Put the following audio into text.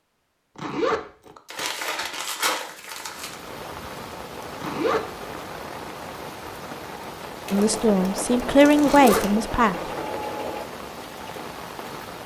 The storm seemed clearing away from his path.